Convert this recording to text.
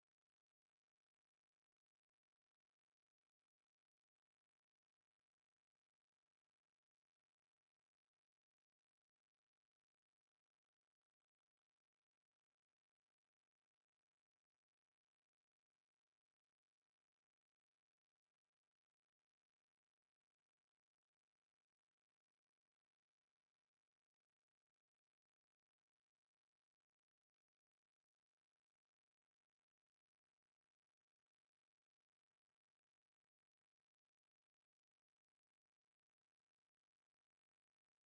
(no speech)